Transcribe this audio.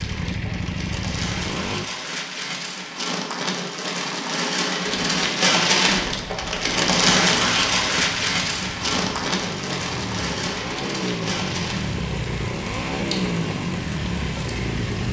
(no speech)